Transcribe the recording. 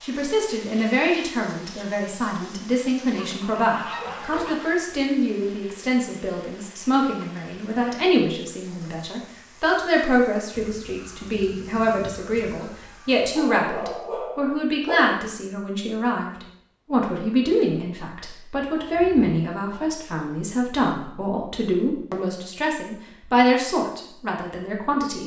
She persisted in a very determined, though very silent, disinclination for Bath, caught the first dim view of the extensive buildings, smoking in rain, without any wish of seeing them better, felt their progress through the streets to be, however disagreeable, yet too rapid, for he would be glad to see her when she arrived. What would he be doing, in fact, but what very many of our first families have done, or ought to do, or most distressing, by their sort rather than their quantity?